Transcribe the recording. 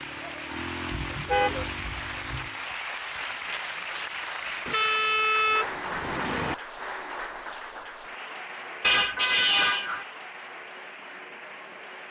(no speech)